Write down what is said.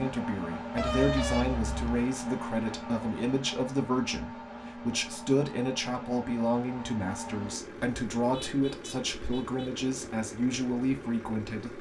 Canterbury, and their design was to raise the credit of an image of the Virgin, which stood in a chapel belonging to masters, and to draw to it such pilgrimages as usually frequented